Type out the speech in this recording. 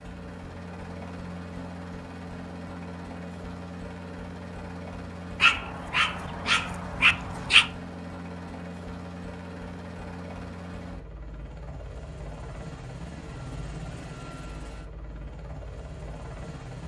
(no speech)